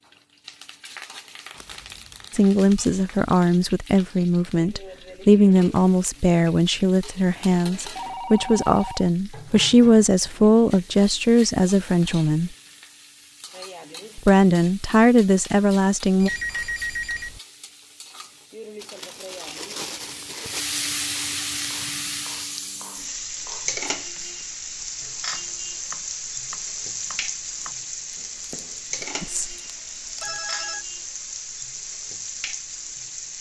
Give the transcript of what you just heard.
Glimpses of her arms with every movement, leaving them almost bare when she lifted her hands, which was often, for she was as full of gestures as a Frenchwoman. Brandon, tired of this everlasting